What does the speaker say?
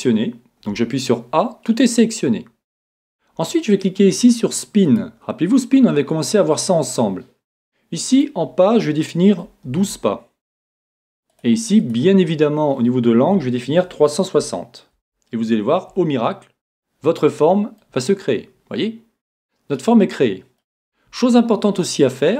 sélectionné. Donc j'appuie sur A, tout est sélectionné. Ensuite, je vais cliquer ici sur Spin. Rappelez-vous, Spin, on avait commencé à voir ça ensemble. Ici, en pas, je vais définir 12 pas. Et ici, bien évidemment, au niveau de l'angle, je vais définir 360. Et vous allez voir, au miracle, votre forme va se créer. Voyez ? Notre forme est créée. Chose importante aussi à faire,